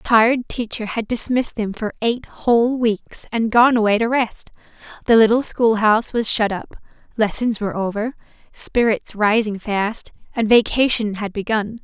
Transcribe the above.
Tired teacher had dismissed them for 8 whole weeks and gone away to rest. The little schoolhouse was shut up. Lessons were over, spirits rising fast, and vacation had begun.